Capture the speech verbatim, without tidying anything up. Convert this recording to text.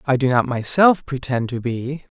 I do not myself pretend to be,